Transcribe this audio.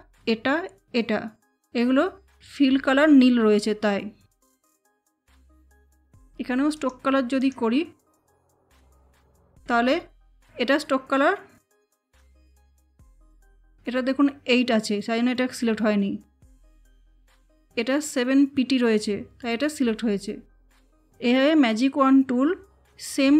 এটা এটা এগুলো ফিল কালার নীল রয়েছে তাই। এখানেও স্টোক কালার যদি করি তাহলে এটা স্টোক কালার, এটা দেখুন 8 আছে তাই জন্য এটা সিলেক্ট হয়নি। এটা 7 পিটি রয়েছে তাই এটা সিলেক্ট হয়েছে। এভাবে ম্যাজিক ওয়ান টুল সেম